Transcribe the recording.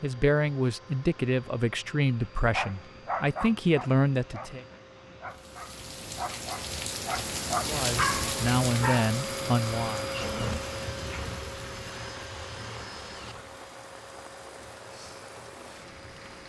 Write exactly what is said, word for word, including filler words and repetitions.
His bearing was indicative of extreme depression. I think he had learned that to take was, now and then, unwise.